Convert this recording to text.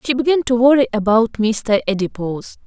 She began to worry about Mr. Oedipus.